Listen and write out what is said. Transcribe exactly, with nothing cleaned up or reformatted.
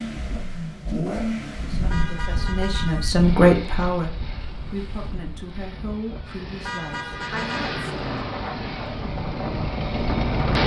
The fascination of some great power, repugnant to her whole previous life.